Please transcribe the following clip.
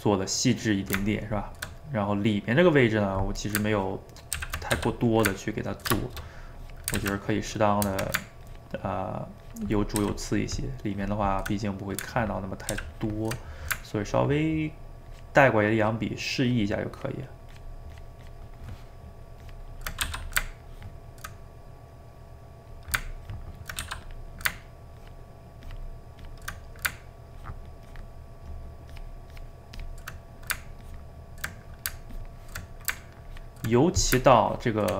做的细致一点点，是吧？然后里面这个位置呢，我其实没有太过多的去给它做，我觉得可以适当的有主有次一些。里面的话，毕竟不会看到那么太多，所以稍微带过来2笔示意一下就可以了。 尤其到这个